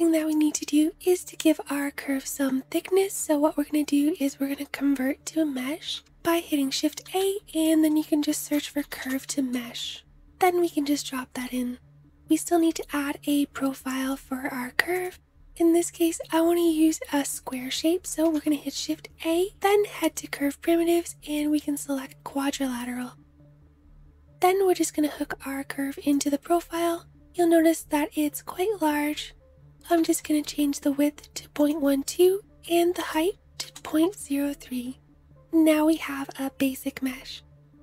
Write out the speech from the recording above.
thing that we need to do is to give our curve some thickness. So what we're going to do is we're going to convert to a mesh by hitting Shift A, and then you can just search for curve to mesh. Then we can just drop that in. We still need to add a profile for our curve. In this case, I want to use a square shape, so we're going to hit Shift A, then head to Curve Primitives, and we can select Quadrilateral. Then we're just going to hook our curve into the profile. You'll notice that it's quite large. I'm just going to change the width to 0.12 and the height to 0.03. Now we have a basic mesh.